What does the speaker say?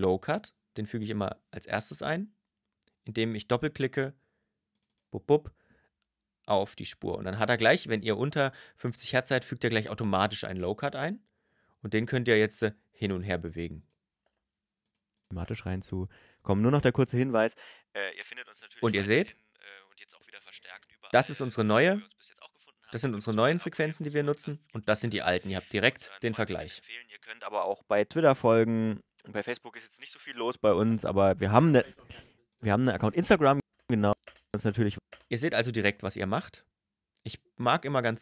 Low-Cut, den füge ich immer als erstes ein, indem ich doppelklicke auf die Spur. Und dann hat er gleich, wenn ihr unter 50 Hertz seid, fügt er gleich automatisch einen Low-Cut ein. Und den könnt ihr jetzt hin und her bewegen. Automatisch reinzukommen. Nur noch der kurze Hinweis, ihr findet uns natürlich und ihr seht, und jetzt auch wieder verstärkt überall, das ist unsere neue, das sind unsere neuen Frequenzen, die wir nutzen, und das sind die alten. Ihr habt direkt den Vergleich. Ihr könnt aber auch bei Twitter folgen. Bei Facebook ist jetzt nicht so viel los bei uns, aber wir haben einen Account. Instagram, genau, das ist natürlich. Ihr seht also direkt, was ihr macht. Ich mag immer ganz